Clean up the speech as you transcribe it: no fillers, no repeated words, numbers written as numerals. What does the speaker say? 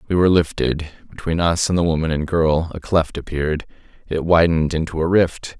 We were lifted. Between us and the woman and girl, a cleft appeared. It widened into a rift.